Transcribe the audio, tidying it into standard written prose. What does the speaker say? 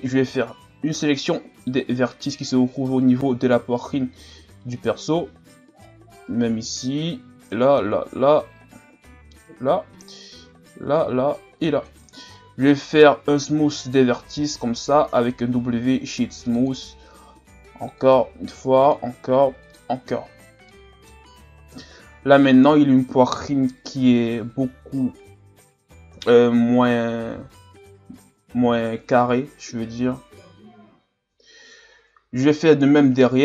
je vais faire une sélection des vertices qui se retrouvent au niveau de la poitrine du perso. Même ici, là, et là. Je vais faire un smooth des vertices comme ça avec un W sheet smooth. Encore une fois, encore. Là maintenant, il a une poitrine qui est beaucoup moins carrée, je veux dire. Je vais faire de même derrière.